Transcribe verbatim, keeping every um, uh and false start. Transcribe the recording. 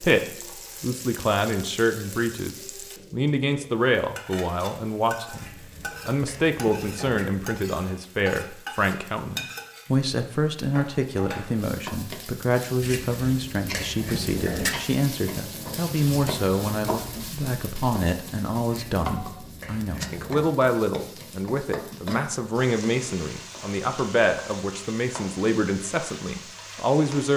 Hit, loosely clad in shirt and breeches, leaned against the rail a while and watched him, unmistakable concern imprinted on his fair, frank countenance. Moist at first inarticulate with emotion, but gradually recovering strength as she proceeded, she answered him. I'll be more so when I look back upon it and all is done. I know. Like little by little, and with it, the massive ring of masonry on the upper bed of which the masons labored incessantly, always reserved